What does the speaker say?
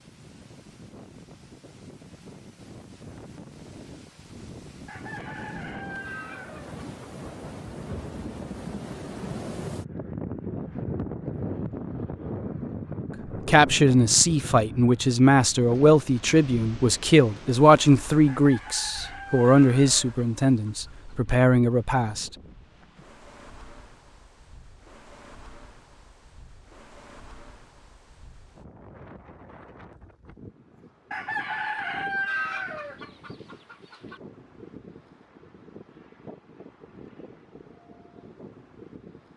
Captured in a sea fight in which his master, a wealthy tribune, was killed, is watching 3 Greeks, who are under his superintendence, preparing a repast.